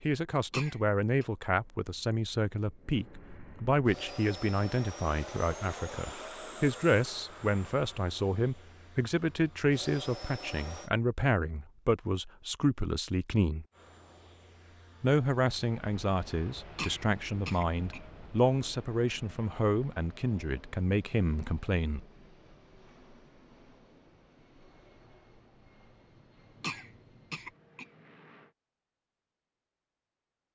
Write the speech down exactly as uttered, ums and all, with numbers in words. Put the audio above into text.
He is accustomed to wear a naval cap with a semicircular peak, by which he has been identified throughout Africa. His dress, when first I saw him, exhibited traces of patching and repairing, but was scrupulously clean. No harassing anxieties, distraction of mind, long separation from home and kindred can make him complain.